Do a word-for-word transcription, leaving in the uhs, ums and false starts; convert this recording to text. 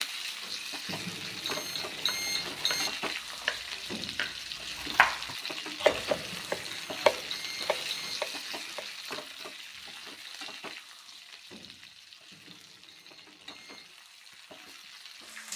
(no speech)